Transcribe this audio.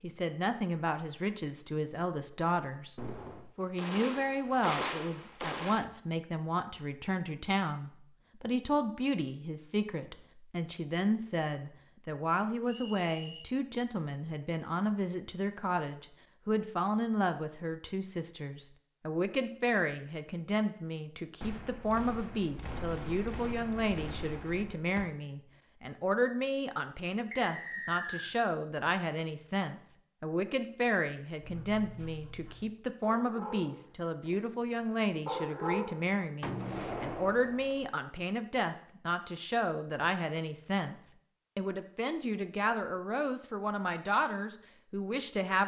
He said nothing about his riches to his eldest daughters, for he knew very well it would at once make them want to return to town. But he told Beauty his secret, and she then said that while he was away, 2 gentlemen had been on a visit to their cottage who had fallen in love with her 2 sisters. A wicked fairy had condemned me to keep the form of a beast till a beautiful young lady should agree to marry me, and ordered me, on pain of death, not to show that I had any sense. A wicked fairy had condemned me to keep the form of a beast till a beautiful young lady should agree to marry me, and ordered me, on pain of death, not to show that I had any sense. It would offend you to gather a rose for one of my daughters who wished to have